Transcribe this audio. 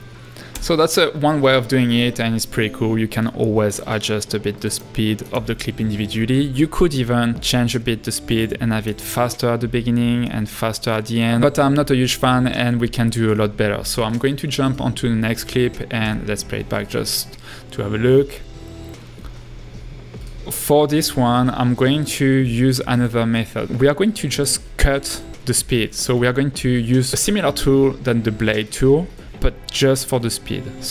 So that's one way of doing it, and it's pretty cool. You can always adjust a bit the speed of the clip individually. You could even change a bit the speed and have it faster at the beginning and faster at the end, but I'm not a huge fan and we can do a lot better. So I'm going to jump onto the next clip and let's play it back just to have a look. For this one, I'm going to use another method. We are going to just cut the speed. So we are going to use a similar tool than the blade tool, but just for the speed.